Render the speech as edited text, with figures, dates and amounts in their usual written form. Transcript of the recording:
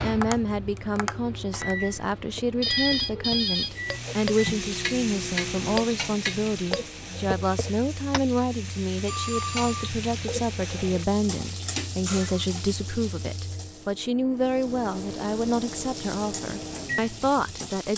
had become conscious of this after she had returned to the convent, and wishing to screen herself from all responsibility, she had lost no time in writing to me that she would cause the projected supper to be abandoned, in case I should disapprove of it, but she knew very well that I would not accept her offer. I thought that